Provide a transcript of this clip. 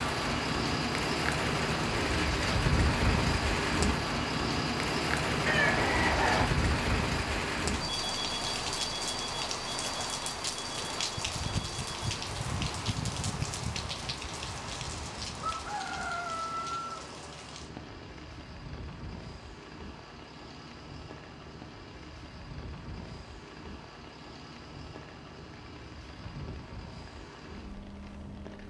(no speech)